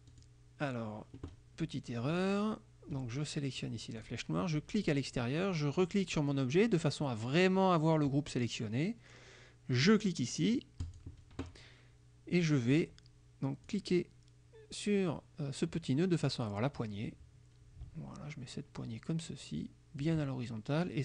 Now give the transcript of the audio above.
Alors, petite erreur. Donc je sélectionne ici la flèche noire, je clique à l'extérieur, je reclique sur mon objet de façon à vraiment avoir le groupe sélectionné. Je clique ici et je vais donc cliquer sur ce petit nœud de façon à avoir la poignée. Voilà, je mets cette poignée comme ceci, bien à l'horizontale.